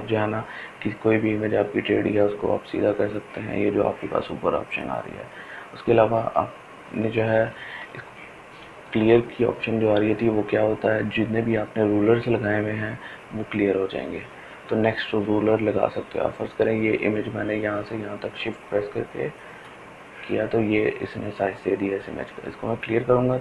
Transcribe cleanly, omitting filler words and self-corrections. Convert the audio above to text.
जो है ना कि कोई भी इमेज आपकी टेढ़ी है उसको आप सीधा कर सकते हैं, ये जो आपके पास ऊपर ऑप्शन आ रही है। उसके अलावा आपने जो है क्लियर की ऑप्शन जो आ रही थी वो क्या होता है, जितने भी आपने रूलर्स लगाए हुए हैं वो क्लियर हो जाएंगे। तो नेक्स्ट रूलर लगा सकते हो आप। फर्स्ट करें ये इमेज मैंने यहाँ से यहाँ तक शिफ्ट प्रेस करके किया तो ये इसने साइज दे दिया इस इमेज का। इसको मैं क्लियर करूँगा